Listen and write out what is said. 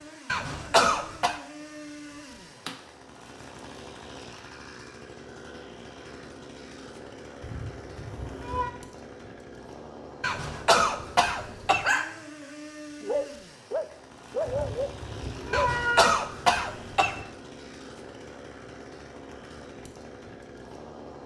(no speech)